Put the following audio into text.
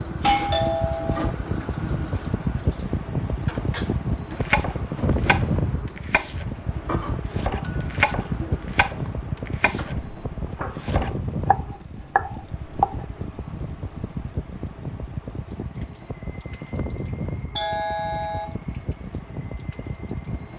(no speech)